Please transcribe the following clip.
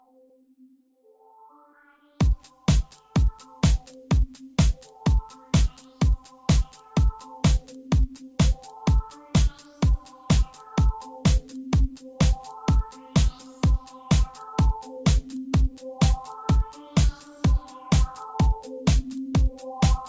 (no speech)